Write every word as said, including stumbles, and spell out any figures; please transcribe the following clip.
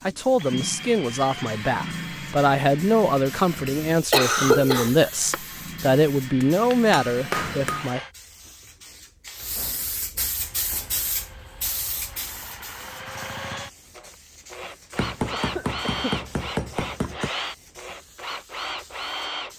I told them the skin was off my back, but I had no other comforting answer from them than this, that it would be no matter if my...